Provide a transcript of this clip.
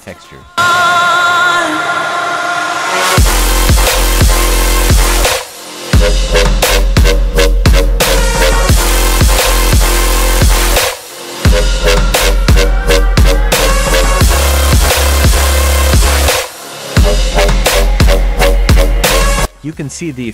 texture. You can see the